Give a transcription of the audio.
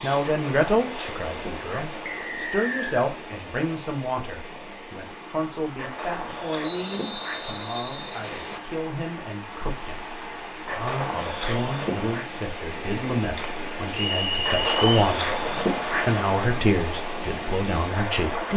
"Now then, Gretel," she cried to the girl, "stir yourself and bring some water. Let Hansel be fat or lean, to morrow I will kill him and cook him." Ah, the poor little sister did lament when she had to fetch the water, and how her tears did flow down her cheeks.